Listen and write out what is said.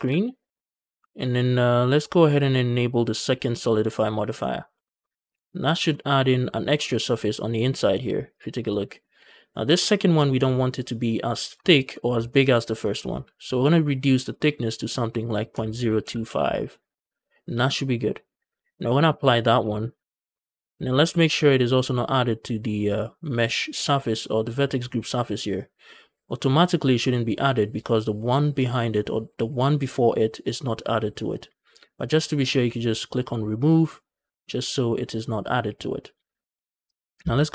screen. And then let's go ahead and enable the second solidify modifier. And that should add in an extra surface on the inside here, if you take a look. Now this second one, we don't want it to be as thick or as big as the first one. So we're going to reduce the thickness to something like 0.025. And that should be good. Now we're going to apply that one. Now let's make sure it is also not added to the mesh surface or the vertex group surface here. Automatically it shouldn't be added because the one behind it or the one before it is not added to it. But just to be sure, you can just click on remove just so it is not added to it. Now let's